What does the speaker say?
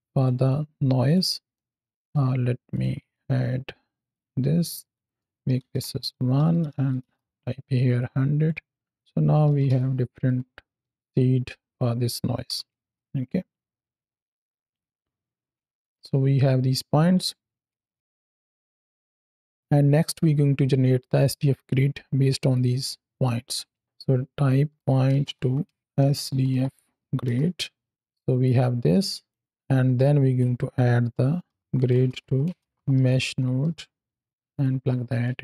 For the noise, let me add this, make this as 1 and type here 100. So now we have different seed for this noise. Okay, so we have these points, and next we're going to generate the SDF grid based on these points. So type point to SDF grid. So we have this, and then we're going to add the grid to mesh node and plug that